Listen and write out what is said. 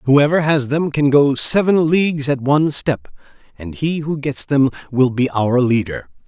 Whoever has them can go 7 leagues at one step, and he who gets them will be our leader.